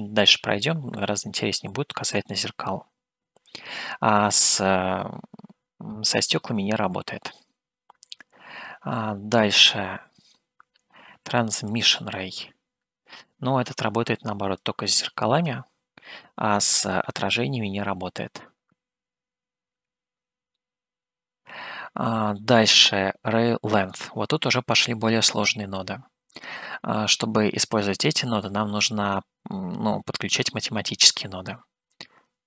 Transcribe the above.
дальше пройдем, гораздо интереснее будет касательно зеркал. Со стеклами не работает. Дальше Transmission Ray. Но этот работает наоборот, только с зеркалами, а с отражениями не работает. Дальше Rail Length. Вот тут уже пошли более сложные ноды. Чтобы использовать эти ноды, нам нужно подключать математические ноды.